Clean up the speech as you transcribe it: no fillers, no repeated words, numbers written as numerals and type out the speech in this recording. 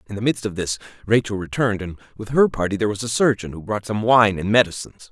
In the midst of this, Rachel returned, and with her party there was a surgeon who brought some wine and medicines.